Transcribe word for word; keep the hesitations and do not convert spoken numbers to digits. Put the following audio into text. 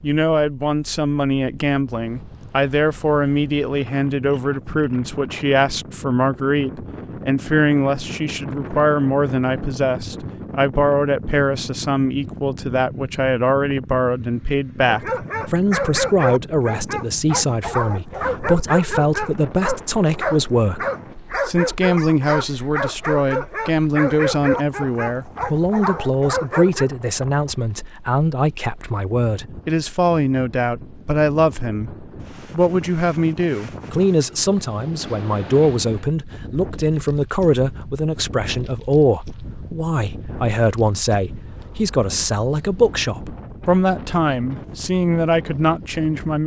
You know I had won some money at gambling. I therefore immediately handed over to Prudence what she asked for Marguerite, and fearing lest she should require more than I possessed, I borrowed at Paris a sum equal to that which I had already borrowed and paid back. Friends prescribed a rest at the seaside for me, but I felt that the best tonic was work. Since gambling houses were destroyed, gambling goes on everywhere. Prolonged applause greeted this announcement, and I kept my word. It is folly, no doubt, but I love him. What would you have me do? Cleaners sometimes, when my door was opened, looked in from the corridor with an expression of awe. Why, I heard one say, he's got a cell like a bookshop. From that time, seeing that I could not change my